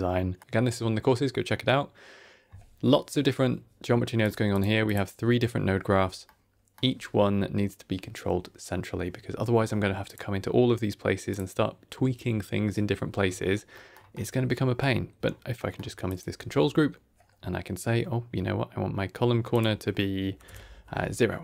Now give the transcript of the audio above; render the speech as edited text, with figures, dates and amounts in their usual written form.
design. Again, this is one of the courses, go check it out. Lots of different geometry nodes going on here. We have 3 different node graphs. Each one needs to be controlled centrally because otherwise I'm going to have to come into all of these places and start tweaking things in different places. It's going to become a pain. But if I can just come into this controls group and I can say, oh, you know what? I want my column corner to be 0.